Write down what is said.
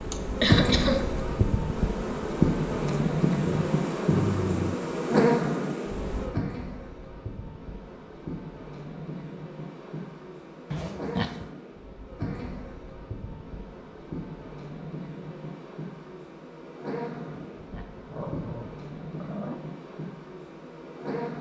(no speech)